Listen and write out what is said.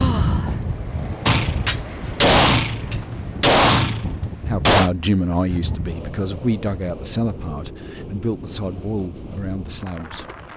How proud Jim and I used to be because we dug out the cellar part and built the sod wall around the slabs.